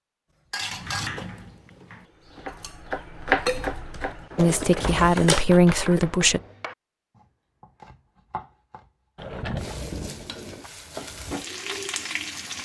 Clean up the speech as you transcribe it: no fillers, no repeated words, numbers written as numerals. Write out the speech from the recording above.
His sticky hat and peering through the bushes.